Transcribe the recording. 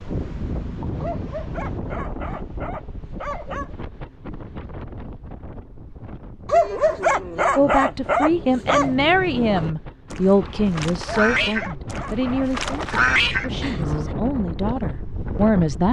Go back to free him and marry him. The old king was so frightened that he nearly fainted, for she was his only daughter. Worm is that?